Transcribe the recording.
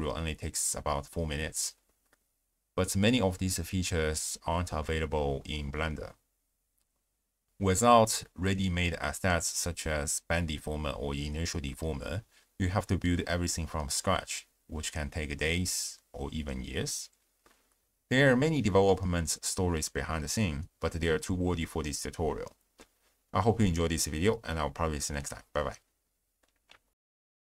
only takes about 4 minutes. But many of these features aren't available in Blender. Without ready-made assets such as band deformer or inertial deformer, you have to build everything from scratch, which can take days or even years. There are many development stories behind the scene, but they are too wordy for this tutorial. I hope you enjoyed this video, and I'll probably see you next time. Bye bye.